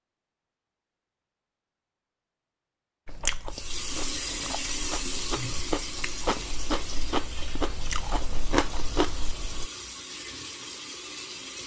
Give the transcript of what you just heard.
(no speech)